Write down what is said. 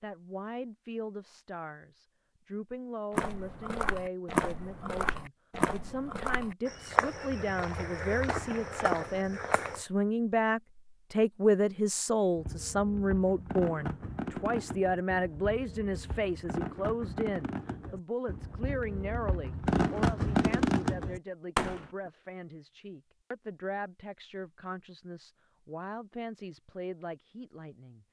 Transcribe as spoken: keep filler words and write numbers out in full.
that wide field of stars, drooping low and lifting away with rhythmic motion, would sometime dip swiftly down to the very sea itself and, swinging back, take with it his soul to some remote bourne. Twice the automatic blazed in his face as he closed in, the bullets clearing narrowly, or else he fancied that their deadly cold breath fanned his cheek. At the drab texture of consciousness, wild fancies played like heat lightning,